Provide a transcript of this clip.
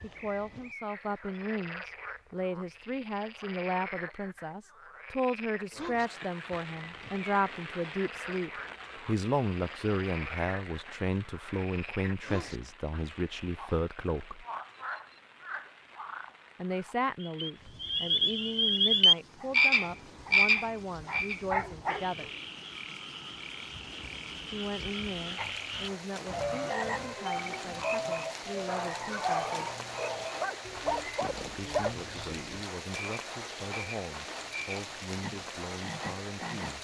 He coiled himself up in rings, laid his 3 heads in the lap of the princess, told her to scratch them for him, and dropped into a deep sleep. His long, luxuriant hair was trained to flow in quaint tresses down his richly furred cloak. And they sat in the loop, and evening and midnight pulled them up, one by one, rejoicing together. He went in there, and was met with sweet words and kindness by the couple of 3 lovely princesses. This conversation was interrupted by the horn, false wind is blowing far and few.